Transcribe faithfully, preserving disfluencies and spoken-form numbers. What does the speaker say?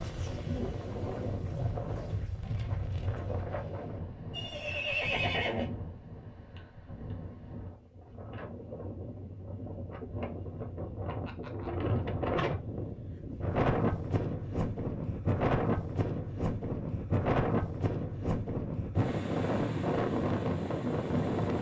(no speech)